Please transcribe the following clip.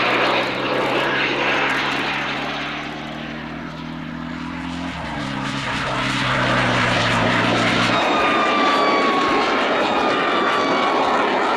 (no speech)